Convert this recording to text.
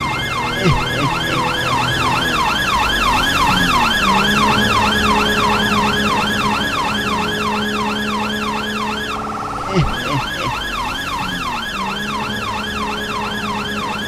(no speech)